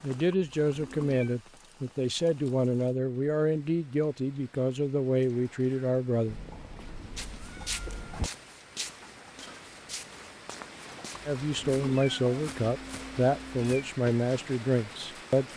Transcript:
They did as Joseph commanded, but they said to one another, "We are indeed guilty because of the way we treated our brother. Have you stolen my silver cup, that from which my master drinks?"